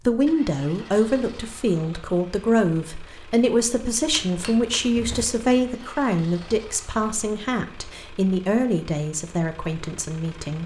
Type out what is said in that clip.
The window overlooked a field called the Grove, and it was the position from which she used to survey the crown of Dick's passing hat in the early days of their acquaintance and meeting.